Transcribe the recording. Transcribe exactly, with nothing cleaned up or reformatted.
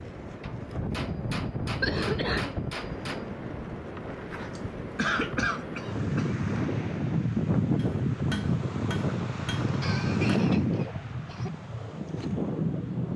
(no speech)